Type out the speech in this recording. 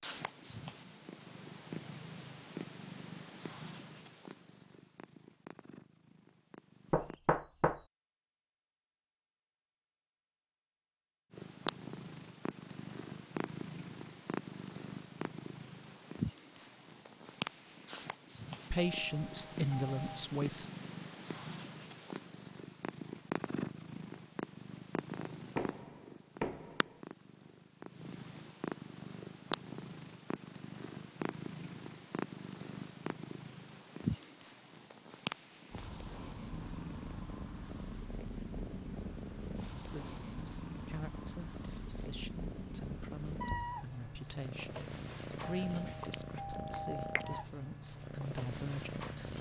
Patience, indolence, waste. Lucidness, character, disposition, temperament, and reputation. Agreement, discrepancy, difference, and divergence.